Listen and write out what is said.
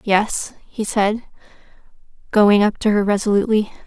"Yes," he said, going up to her resolutely.